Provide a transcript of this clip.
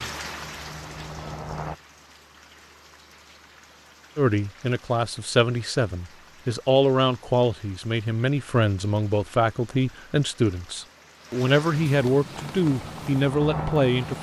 30 in a class of 77, his all-around qualities made him many friends among both faculty and students. Whenever he had work to do, he never let play interfere